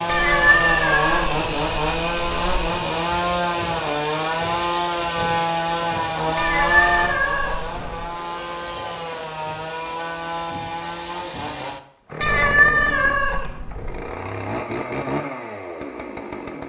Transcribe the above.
(no speech)